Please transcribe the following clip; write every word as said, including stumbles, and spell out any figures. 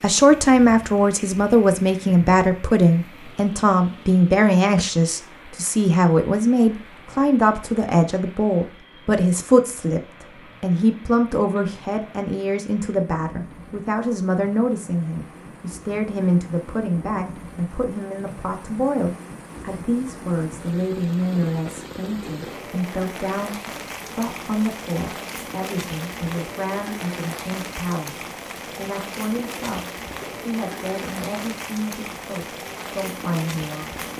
A short time afterwards, his mother was making a batter pudding, and Tom, being very anxious to see how it was made, climbed up to the edge of the bowl. But his foot slipped, and he plumped over head and ears into the batter, without his mother noticing him, who stared him into the pudding bag and put him in the pot to boil. At these words, the lady more or less fainted and fell down flat on the floor. Everything in the grand and contained palace. And as for himself, he had read in every single book, don't find him out.